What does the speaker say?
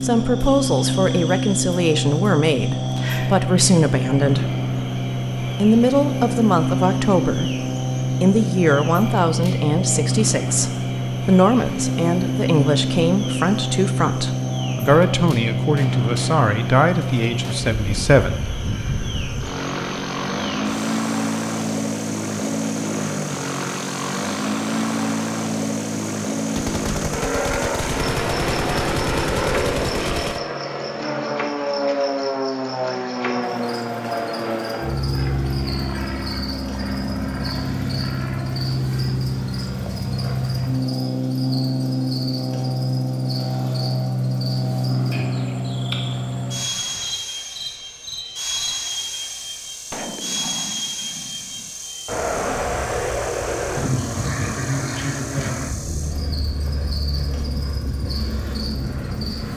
Some proposals for a reconciliation were made, but were soon abandoned. In the middle of the month of October, in the year 1066, the Normans and the English came front to front. Garatoni, according to Vasari, died at the age of 77.